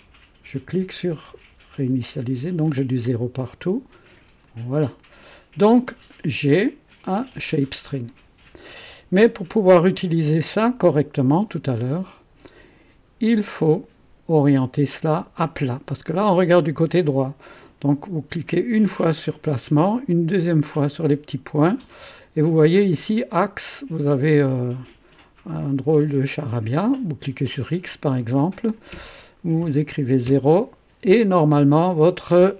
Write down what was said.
Je clique sur réinitialiser, donc j'ai du 0 partout. Voilà. Donc j'ai un shape string. Mais pour pouvoir utiliser ça correctement tout à l'heure, il faut orienter cela à plat. Parce que là, on regarde du côté droit. Donc vous cliquez une fois sur placement, une deuxième fois sur les petits points. Et vous voyez ici, axe, vous avez un drôle de charabia. Vous cliquez sur X par exemple. Vous écrivez 0. Et normalement, votre